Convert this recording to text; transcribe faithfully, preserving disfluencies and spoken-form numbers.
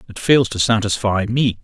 that fails to satisfy me.